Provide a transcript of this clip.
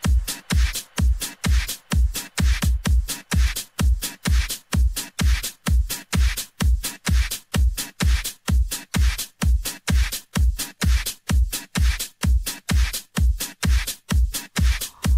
(no speech)